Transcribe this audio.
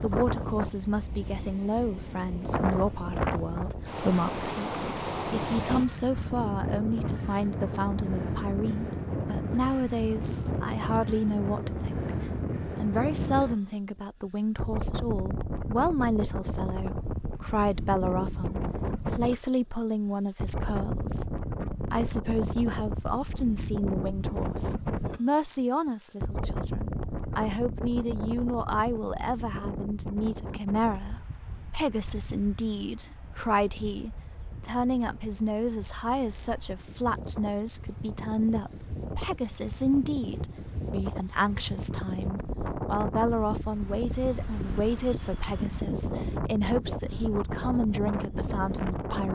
The watercourses must be getting low, friends, in your part of the world, remarked he. If ye come so far only to find the fountain of Pyrene. But nowadays I hardly know what to think, and very seldom think about the winged horse at all. Well, my little fellow, cried Bellerophon, playfully pulling one of his curls, I suppose you have often seen the winged horse. Mercy on us, little children. I hope neither you nor I will ever happen to meet a chimera. Pegasus indeed, cried he, turning up his nose as high as such a flat nose could be turned up. Pegasus indeed. An anxious time, while Bellerophon waited and waited for Pegasus, in hopes that he would come and drink at the fountain of Pyrene.